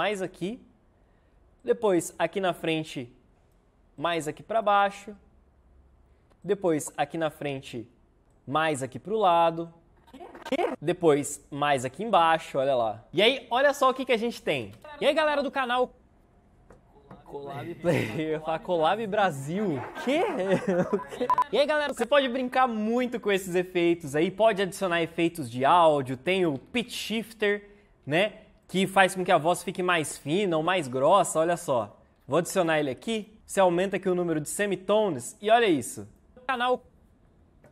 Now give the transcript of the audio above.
mais aqui. Depois, aqui na frente, mais aqui para baixo. Depois, aqui na frente, mais aqui para o lado. Depois, mais aqui embaixo, olha lá. E aí, olha só o que a gente tem. E aí, galera do canal... Collab Play, eu ia falar Collab Brasil. Quê? E aí, galera, você pode brincar muito com esses efeitos aí, pode adicionar efeitos de áudio, tem o Pitch Shifter, né, que faz com que a voz fique mais fina ou mais grossa, olha só. Vou adicionar ele aqui, você aumenta aqui o número de semitones e olha isso.